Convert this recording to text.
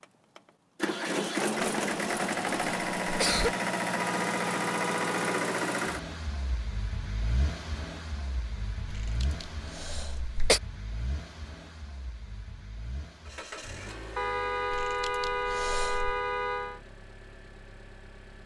(no speech)